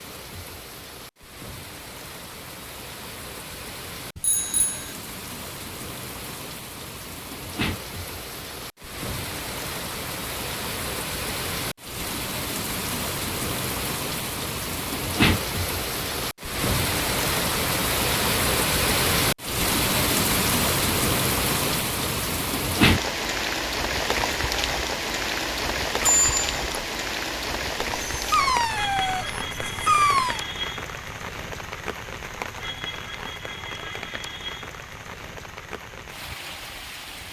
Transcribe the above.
(no speech)